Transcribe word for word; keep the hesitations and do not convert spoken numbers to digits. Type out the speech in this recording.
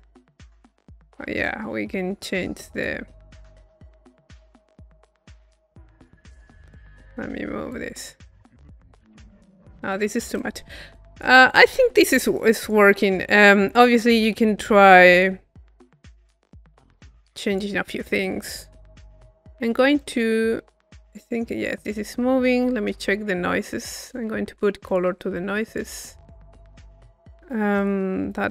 Yeah, we can change the... Let me move this. Oh, this is too much. Uh, I think this is, is working. Um, obviously, you can try changing a few things. I'm going to... I think, yes, this is moving. Let me check the noises. I'm going to put color to the noises. Um, that